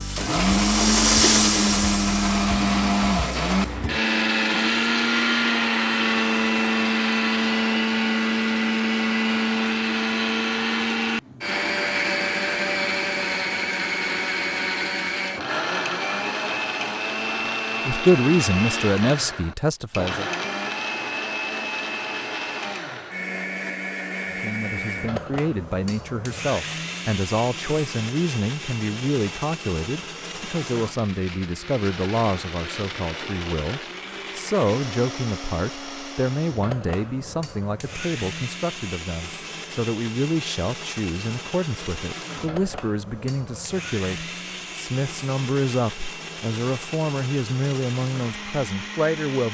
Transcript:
With good reason, Mr. Anevsky testifies that it has been created by nature herself, and as all choice and reasoning can be really calculated, because it will someday be discovered the laws of our so-called free will, so, joking apart, there may one day be something like a table constructed of them, so that we really shall choose in accordance with it. The whisper is beginning to circulate. Smith's number is up. As a reformer, he is merely among those present. Writer will